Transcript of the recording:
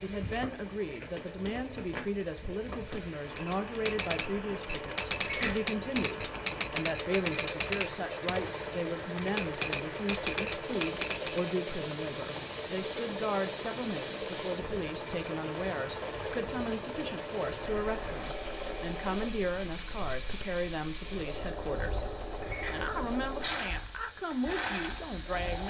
It had been agreed that the demand to be treated as political prisoners inaugurated by previous pickets should be continued, and that failing to secure such rights, they would unanimously refuse to eat food or do prison labor. They stood guard several minutes before the police, taken unawares, could summon sufficient force to arrest them, and commandeer enough cars to carry them to police headquarters. And I remember saying, "I come with you, don't drag me."